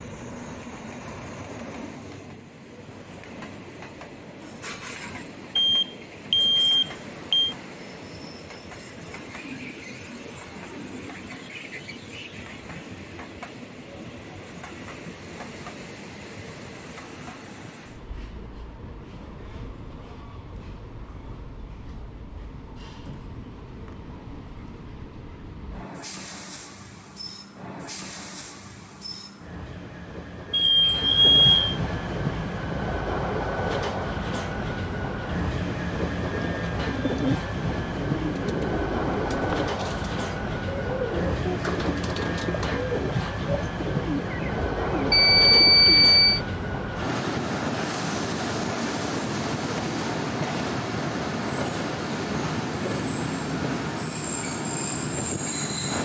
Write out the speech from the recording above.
(no speech)